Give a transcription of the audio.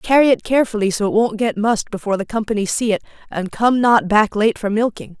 Carry it carefully so it won't get mussed before the company see it, and come not back late for milking.